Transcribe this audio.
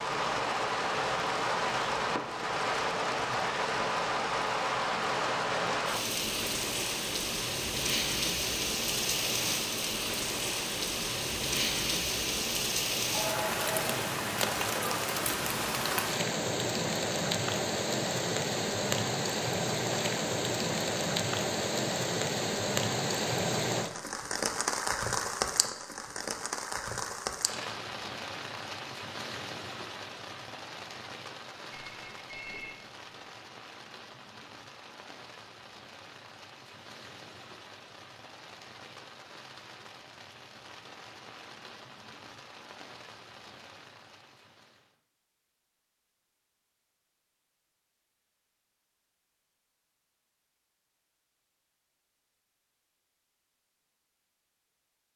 (no speech)